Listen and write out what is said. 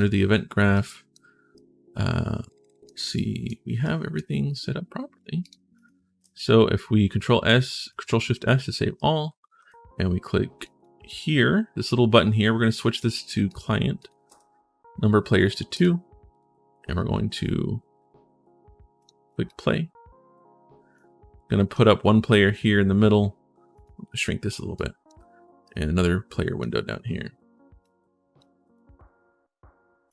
the event graph. See, we have everything set up properly. So if we Control Shift S to save all, and we click here, this little button here, we're going to switch this to client, number of players to 2, and we're going to click play. Going to put up one player here in the middle, shrink this a little bit, and another player window down here.